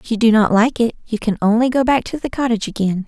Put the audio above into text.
you do not like it, you can only go back to the cottage again.